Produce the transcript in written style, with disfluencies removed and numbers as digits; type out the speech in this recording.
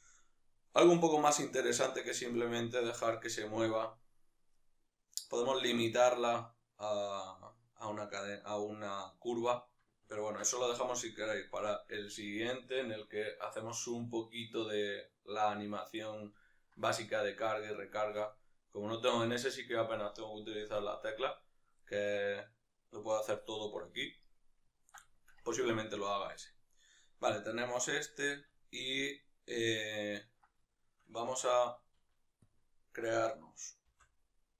algo un poco más interesante que simplemente dejar que se mueva. Podemos limitarla a una curva, pero bueno, eso lo dejamos si queréis para el siguiente, en el que hacemos un poquito de la animación básica de carga y recarga. Como no tengo en ese, sí que apenas tengo que utilizar la tecla, que lo puedo hacer todo por aquí. Posiblemente lo haga ese. Vale, tenemos este y vamos a crearnos